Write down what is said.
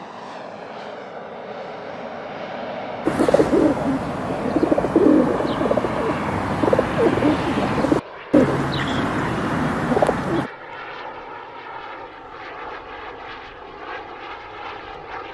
(no speech)